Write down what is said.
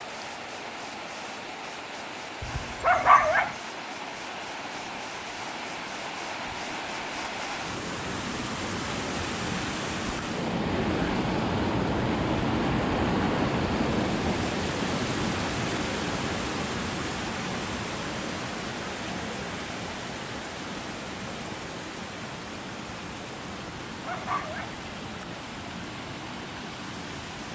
(no speech)